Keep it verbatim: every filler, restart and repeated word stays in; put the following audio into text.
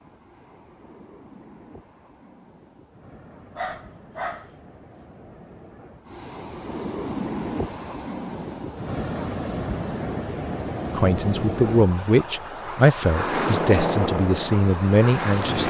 acquaintance with the room, which I felt was destined to be the scene of many anxious